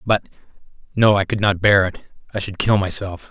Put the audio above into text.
But no, I could not bear it. I should kill myself.